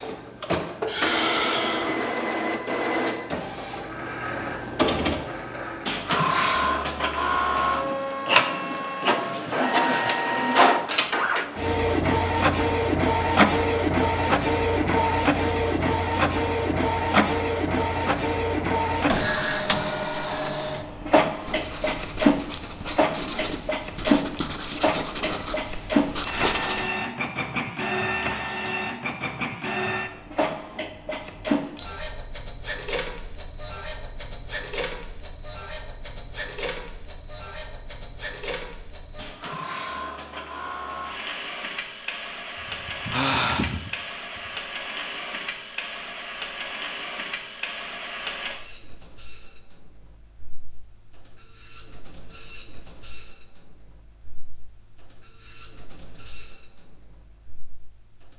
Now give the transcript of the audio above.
(no speech)